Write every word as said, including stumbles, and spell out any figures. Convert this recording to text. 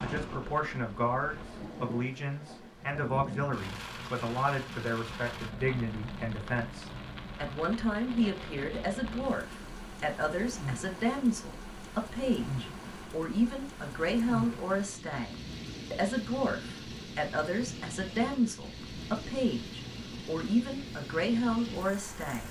a just proportion of guards, of legions, and of auxiliaries was allotted for their respective dignity and defense. At one time he appeared as a dwarf, at others as a damsel, a page, or even a greyhound or a stag. As a dwarf, at others as a damsel, a page, or even a greyhound or a stag.